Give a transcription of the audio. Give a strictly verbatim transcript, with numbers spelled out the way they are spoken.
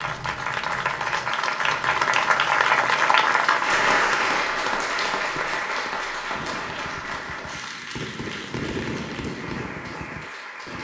(no speech)